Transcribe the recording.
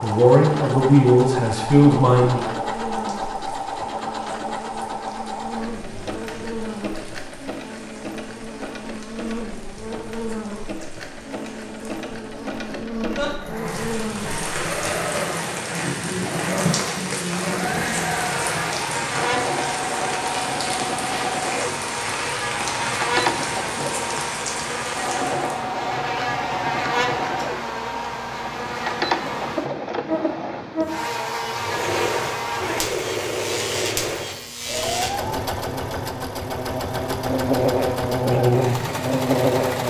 The roaring of the wheels has filled my